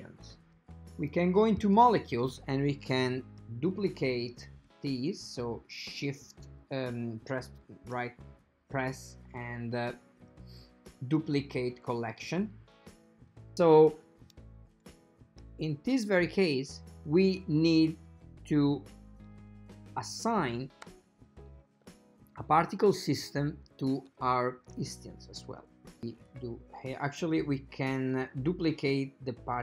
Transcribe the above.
We can go into molecules and we can duplicate these. So press and duplicate collection. So in this very case, we need to assign a particle system to our hystians as well. Actually, we can duplicate the particle